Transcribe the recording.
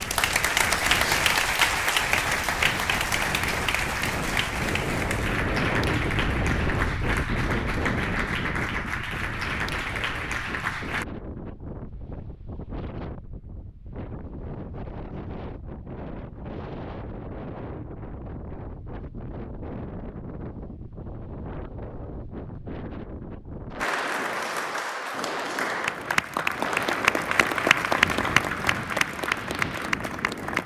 (no speech)